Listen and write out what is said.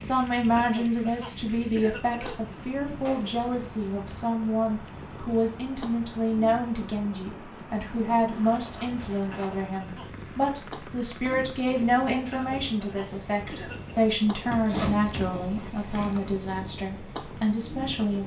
Some imagined this to be the effect of fearful jealousy of some one who was intimately known to Genji, and who had most influence over him; but the spirit gave no information to this effect. Speculation turned naturally upon the disaster, and especially